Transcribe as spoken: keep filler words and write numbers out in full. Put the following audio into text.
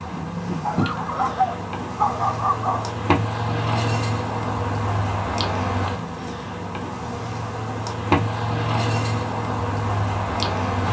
(no speech)